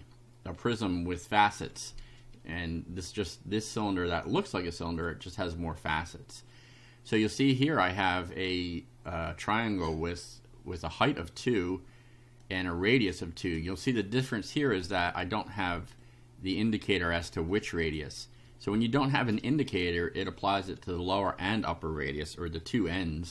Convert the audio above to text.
a prism with facets, and this cylinder that looks like a cylinder, it just has more facets. So you'll see here I have a triangle with a height of 2 and a radius of 2. You'll see the difference here is that I don't have the indicator as to which radius. So when you don't have an indicator, it applies it to the lower and upper radius, or the two ends.